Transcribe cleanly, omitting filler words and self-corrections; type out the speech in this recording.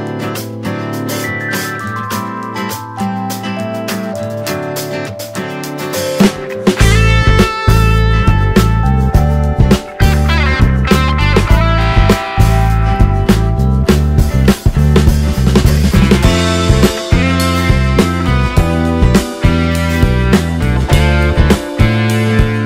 (no speech)